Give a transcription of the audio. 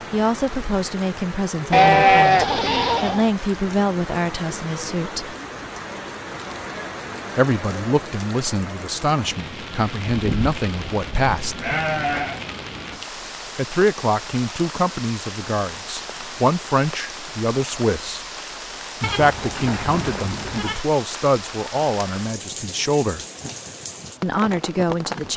He also proposed to make him presents at any point. At length he prevailed with Aretas in his suit. Everybody looked and listened with astonishment, comprehending nothing of what passed. At 3 o'clock came 2 companies of the guards, one French, the other Swiss. In fact, the king counted them, and the 12 studs were all on Her Majesty's shoulder. An honor to go into the